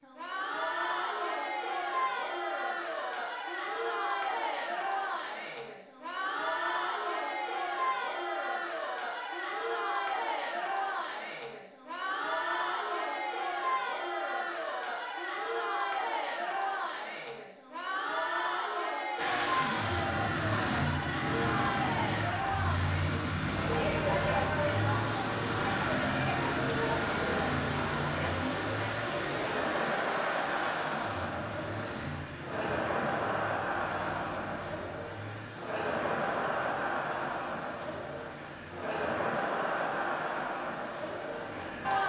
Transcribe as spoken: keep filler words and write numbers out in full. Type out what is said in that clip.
(no speech)